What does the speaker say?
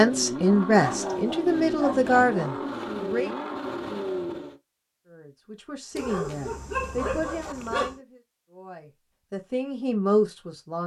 in rest into the middle of the garden. Great birds which were singing there. They put him in mind of his joy, the thing he most was longing